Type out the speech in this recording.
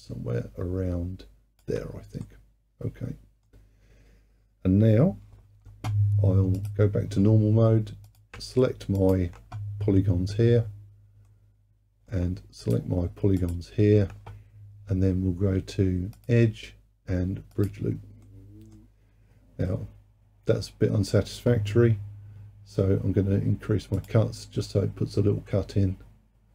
somewhere around there, I think. Okay, and now I'll go back to normal mode, select my polygons here and select my polygons here, and then we'll go to edge and bridge loop. Now that's a bit unsatisfactory, so I'm going to increase my cuts just so it puts a little cut in.